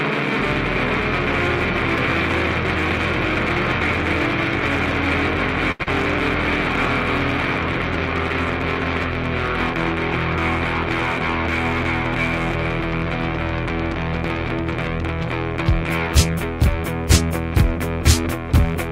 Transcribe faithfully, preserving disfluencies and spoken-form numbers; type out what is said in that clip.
(no speech)